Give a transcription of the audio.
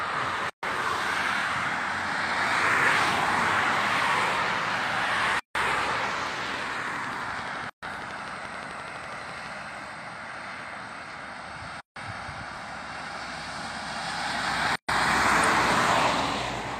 (no speech)